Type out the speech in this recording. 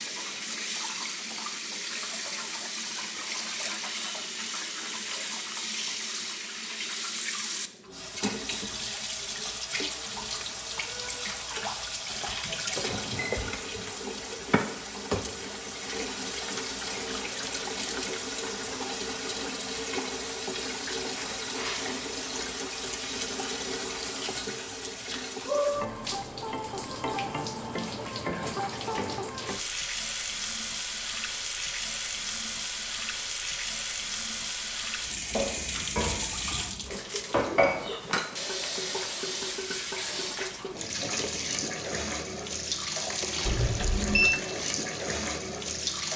(no speech)